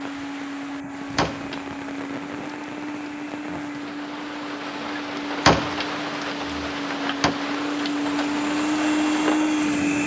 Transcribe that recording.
(no speech)